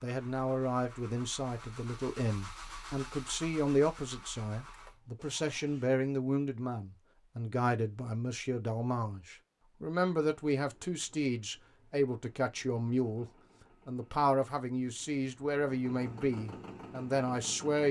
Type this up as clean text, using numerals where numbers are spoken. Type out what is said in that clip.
They had now arrived within sight of the little inn, and could see on the opposite side the procession bearing the wounded man, and guided by Monsieur d'Arminges. "Remember that we have 2 steeds able to catch your mule, and the power of having you seized wherever you may be, and then I swear